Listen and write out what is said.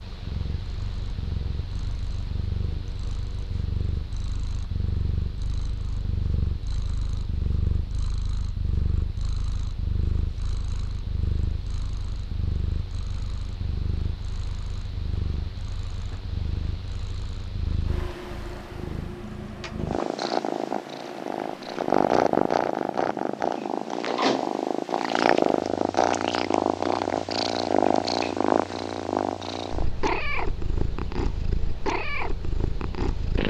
(no speech)